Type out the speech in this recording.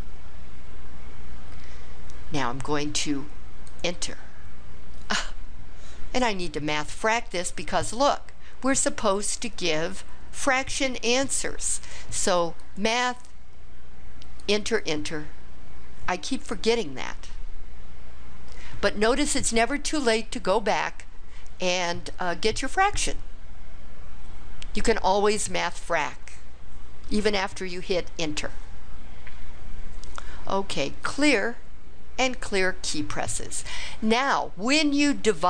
Now I'm going to enter. And I need to math frac this because look, we're supposed to give fraction answers. So math, enter, enter. I keep forgetting that. But notice it's never too late to go back and get your fraction. You can always math frac, even after you hit enter. Okay, clear and clear key presses. Now, when you divide